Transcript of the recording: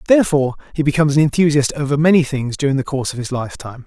Therefore, he becomes an enthusiast over many things during the course of his lifetime.